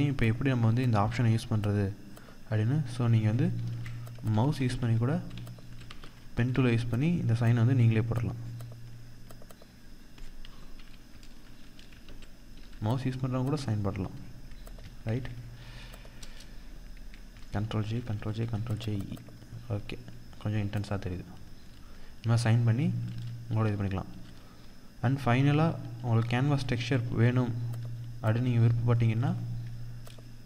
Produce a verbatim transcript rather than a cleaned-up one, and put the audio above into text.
இப்போ எப்படி நம்ம வந்து இந்த ஆப்ஷனை யூஸ் பண்ணுறது அப்படின்னு. ஸோ நீங்கள் வந்து மவுஸ் யூஸ் பண்ணி கூட பென் டூலை யூஸ் பண்ணி இந்த சைனை வந்து நீங்களே போடலாம். மவுஸ் யூஸ் பண்ணுறவங்க கூட சைன் போடலாம். Right, control J control J control J E. Okay, கொஞ்சம் இன்டென்ஸாக தெரியுது. இந்த மாதிரி சைன் பண்ணி உங்களோட இது பண்ணிக்கலாம். அண்ட் ஃபைனலாக உங்களுக்கு கேன்வாஸ் டெக்ஸ்சர் வேணும் அப்படின்னு நீங்கள் விருப்பப்பட்டீங்கன்னா